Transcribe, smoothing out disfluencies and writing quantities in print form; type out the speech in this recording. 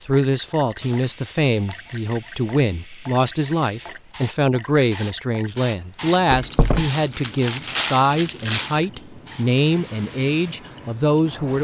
Through this fault he missed the fame he hoped to win, lost his life, and found a grave in a strange land. Last, he had to give size and height, name and age of those who were